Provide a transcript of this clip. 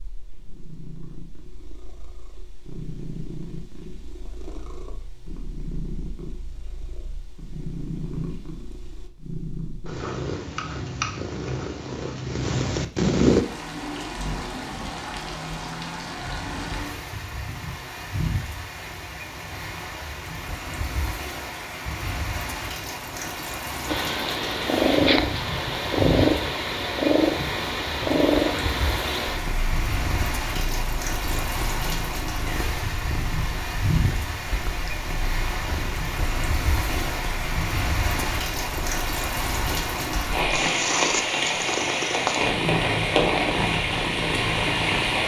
(no speech)